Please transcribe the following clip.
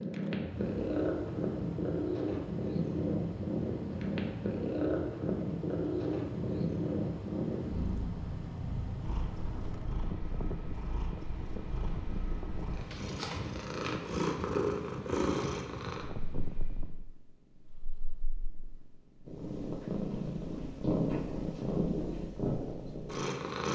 (no speech)